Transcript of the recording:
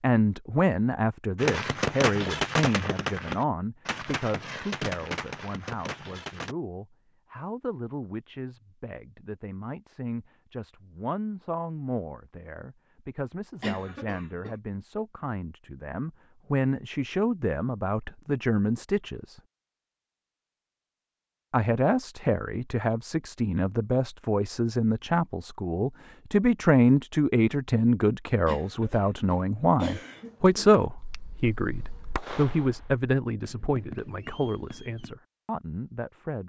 And when, after this, Harry would fain have driven on, because 2 carols at 1 house was the rule, how the little witches begged that they might sing just 1 song more there, because Mrs. Alexander had been so kind to them when she showed them about the German stitches. I had asked Harry to have 16 of the best voices in the chapel school to be trained to 8 or 10 good carols without knowing why. "Quite so," he agreed, though he was evidently disappointed at my colorless answer. That Fred